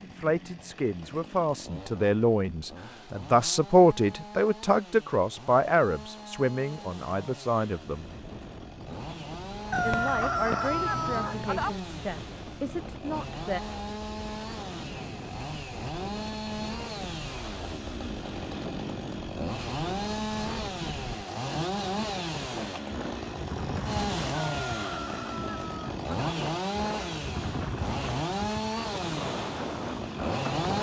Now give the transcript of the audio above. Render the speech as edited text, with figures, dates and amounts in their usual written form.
inflated skins were fastened to their loins, and thus supported, they were tugged across by Arabs swimming on either side of them. In life, our greatest preoccupation is death. Is it not death?